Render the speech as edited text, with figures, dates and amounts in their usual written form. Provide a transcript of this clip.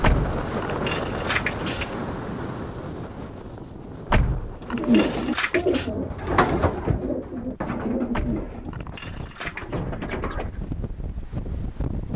(no speech)